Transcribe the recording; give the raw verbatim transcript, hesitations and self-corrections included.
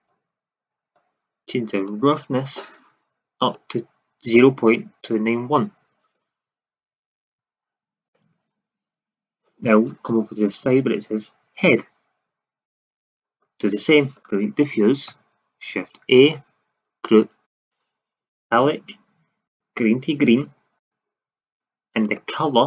change the roughness up to zero point two nine one. Now come over to the side where it says head. Do the same, delete diffuse, shift A, group, metallic, green to green, and the colour